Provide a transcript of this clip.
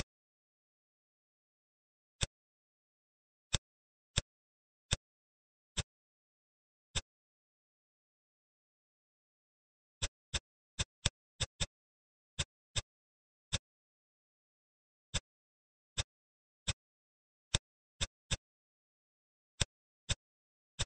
(no speech)